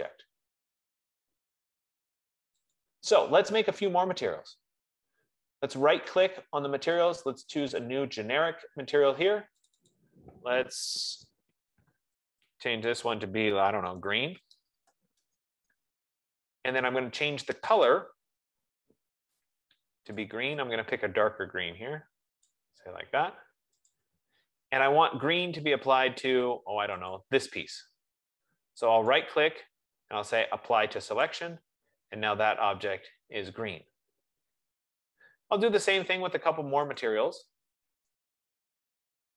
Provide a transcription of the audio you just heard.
object. So let's make a few more materials. Let's right click on the materials. Let's choose a new generic material here. Let's change this one to be, I don't know, green. And then I'm going to change the color to be green. I'm going to pick a darker green here, say like that. And I want green to be applied to, oh, I don't know, this piece. So I'll right click and I'll say apply to selection. And now that object is green. I'll do the same thing with a couple more materials.